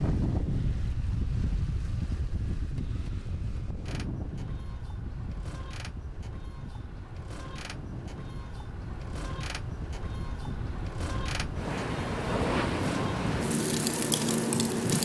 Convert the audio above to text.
(no speech)